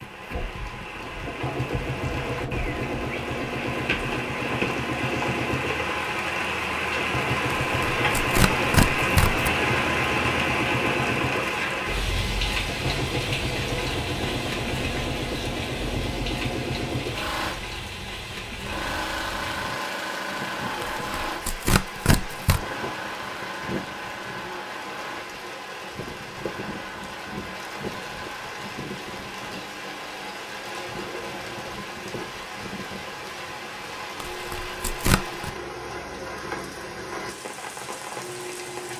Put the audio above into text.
(no speech)